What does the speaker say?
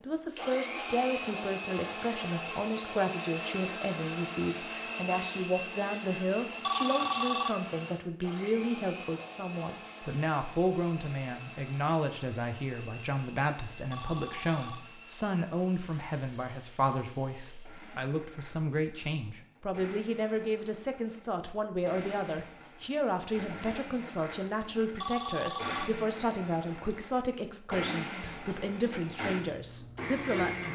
It was the first directly personal expression of honest gratitude she had ever received, and as she walked down the hill, she longed to do something that would be really helpful to someone. But now full grown to man, acknowledged as I hear by John the Baptist and in public shown, Son owned from heaven by his Father's voice, I looked for some great change. Probably he never gave it a second's thought one way or the other. Hereafter you had better consult your natural protectors before starting out on quixotic excursions with indifferent strangers. Diplomats,